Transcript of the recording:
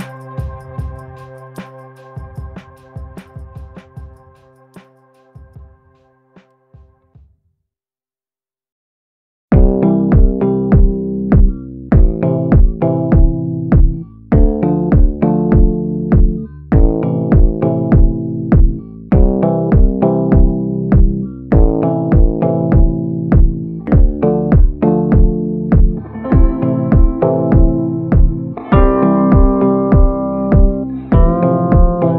(no speech)